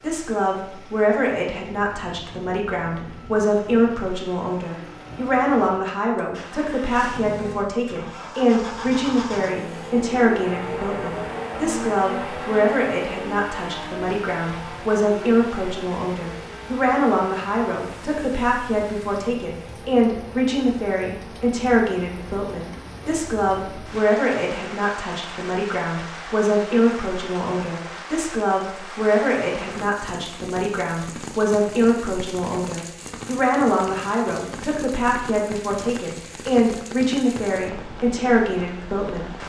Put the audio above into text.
This glove, wherever it had not touched the muddy ground, was of irreproachable odor. He ran along the high road, took the path he had before taken, and, reaching the ferry, interrogated the boatman. This glove, wherever it had not touched the muddy ground, was of irreproachable odor. He ran along the high road, took the path he had before taken, and, reaching the ferry, interrogated the boatman. This glove, wherever it had not touched the muddy ground, was of irreproachable odor. This glove, wherever it had not touched the muddy ground, was of irreproachable odor. He ran along the high road, took the path he had before taken, and, reaching the ferry, interrogated the boatman.